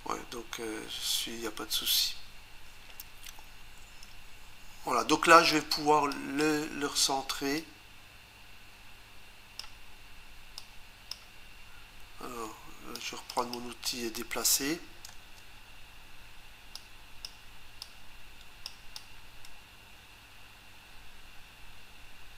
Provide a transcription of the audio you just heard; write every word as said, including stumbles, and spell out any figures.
Ouais, donc euh, je suis, il n'y a pas de souci. Voilà, donc là je vais pouvoir le, le recentrer. Alors, je vais reprendre mon outil et déplacer.